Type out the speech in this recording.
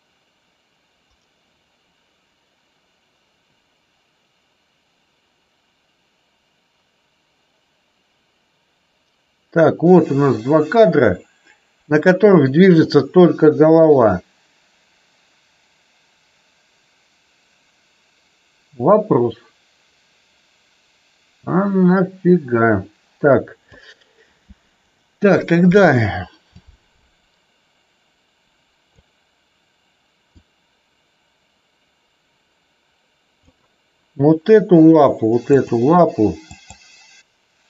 Так, вот у нас два кадра, на которых движется только голова. Вопрос. А нафига? Так, тогда... Вот эту лапу